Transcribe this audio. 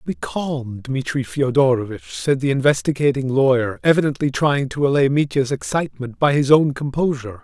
Be calm, Dmitry Fyodorovich, said the investigating lawyer, evidently trying to allay Mitya's excitement by his own composure.